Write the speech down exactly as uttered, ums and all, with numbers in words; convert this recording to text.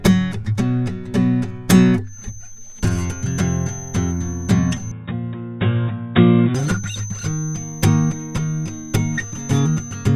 (no speech)